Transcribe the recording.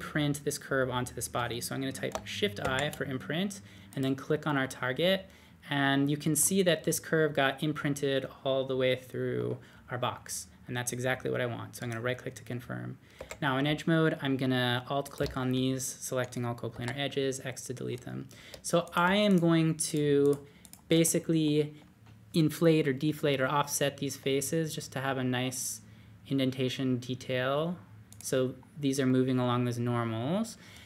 print this curve onto this body. So I'm going to type Shift-I for imprint and then click on our target. And you can see that this curve got imprinted all the way through our box. And that's exactly what I want. So I'm going to right-click to confirm. Now in edge mode, I'm going to alt-click on these, selecting all coplanar edges, X to delete them. So I am going to basically inflate or deflate or offset these faces just to have a nice indentation detail. So these are moving along as normals.